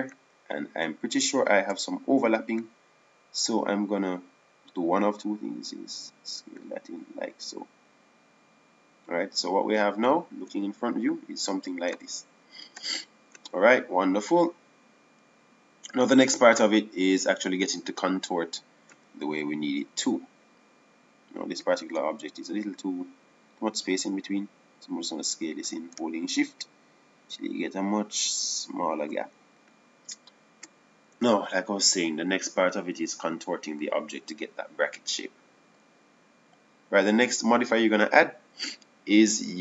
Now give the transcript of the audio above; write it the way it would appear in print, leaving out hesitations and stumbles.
and I'm pretty sure I have some overlapping, so I'm gonna do one of two things, is scale that in like so. Alright, so what we have now, looking in front view, is something like this. Alright, wonderful. Now the next part of it is actually getting to contort the way we need it to. Now this particular object is a little too much space in between, so I'm just going to scale this in, holding shift, so you get a much smaller gap. Now, like I was saying, the next part of it is contorting the object to get that bracket shape. Right, the next modifier you're going to add is